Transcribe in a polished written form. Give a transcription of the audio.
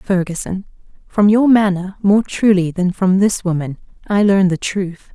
Ferguson, from your manner more truly than from this woman, I learn the truth.